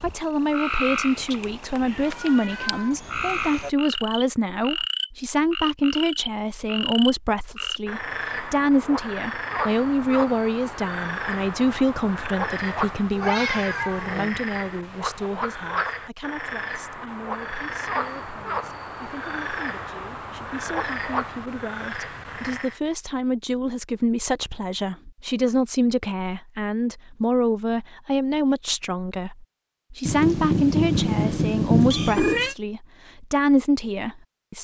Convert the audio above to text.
I tell them I will pay it in 2 weeks when my birthday money comes. Won't that do as well as now?" She sank back into her chair, saying almost breathlessly, "Dan isn't here." "My only real worry is Dan, and I do feel confident that if he can be well cared for, the Mountain Ale will restore his health. I cannot rest. I know no peace or repose. I think of nothing but you. I should be so happy if you would wear it. It is the first time a jewel has given me such pleasure." She does not seem to care, and, moreover, I am now much stronger. She sank back into her chair, saying almost breathlessly, "Dan isn't here."